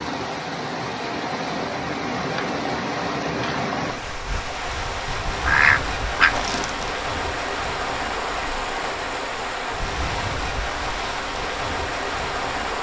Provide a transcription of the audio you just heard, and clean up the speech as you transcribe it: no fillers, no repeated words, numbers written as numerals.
(no speech)